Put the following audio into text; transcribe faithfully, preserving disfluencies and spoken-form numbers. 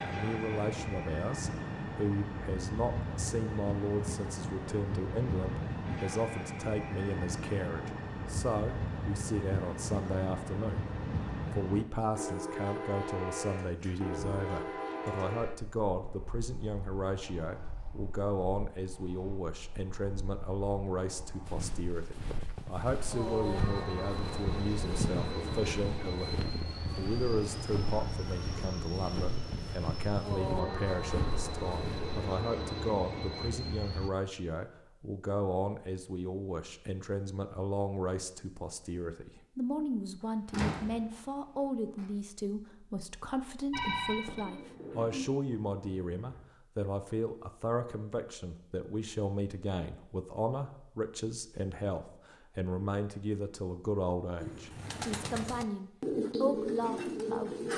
new relation of ours, who has not seen my lord since his return to England, has offered to take me in his carriage. So we set out on Sunday afternoon, for we parsons can't go till the Sunday duty is over. But I hope to God the present young Horatio will go on as we all wish and transmit a long race to posterity. I hope Sir William will be able to amuse himself with fishing a little. The weather is too hot for me to come to London, and I can't leave my parish at this time. But I hope to God the present young Horatio will go on as we all wish and transmit a long race to posterity. The morning was one to make men far older than these two most confident and full of life. I assure you, my dear Emma, that I feel a thorough conviction that we shall meet again with honour, riches and health, and remain together till a good old age. His companion, Oak, laughed loudly.